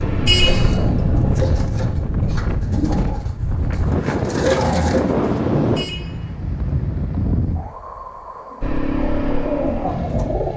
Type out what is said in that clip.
(no speech)